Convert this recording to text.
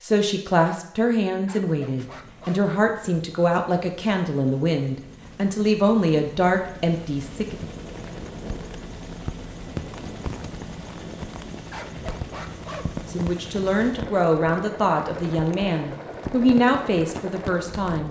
So she clasped her hands and waited, and her heart seemed to go out like a candle in the wind, and to leave only a dark, empty, sickening. In which to learn to grow round the thought of the young man, whom he now faced for the first time.